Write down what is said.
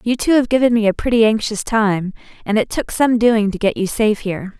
You two have given me a pretty anxious time, and it took some doing to get you safe here.